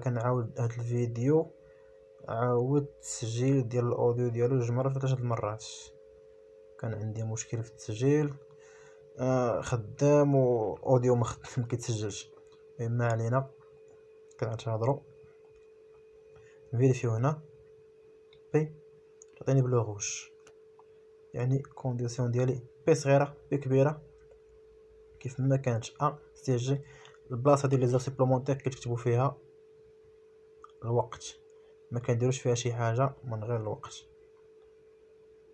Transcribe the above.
كنعاود هاد الفيديو عاود التسجيل ديال الاوديو ديالو 2 مرات ولا 3 مرات. كان عندي مشكل في التسجيل خدام واوديو ما كيتسجلش. ما علينا، كنعتذروا. نفيريفيو هنا بي عطيني بلو روج، يعني كونديسيون ديالي بي صغيره بي كبيره كيف ما كانت سي جي. البلاصه ديال لي زير سوبلومونتير كتكتبوا فيها الوقت، ما كنديروش فيها شي حاجه من غير الوقت.